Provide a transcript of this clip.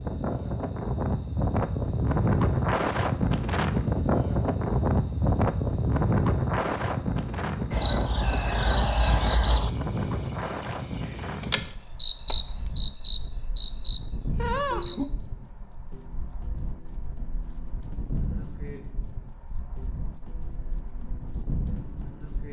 (no speech)